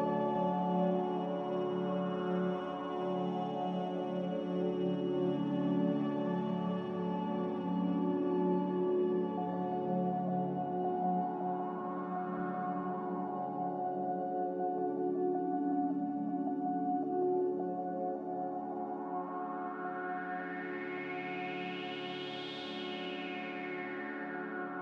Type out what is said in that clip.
(no speech)